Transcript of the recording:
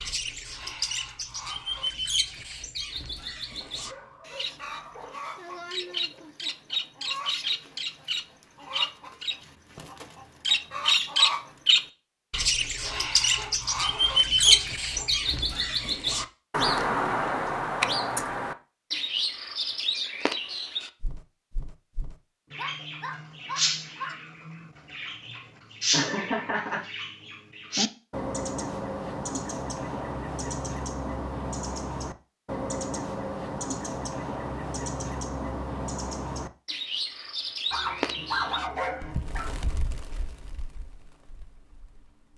(no speech)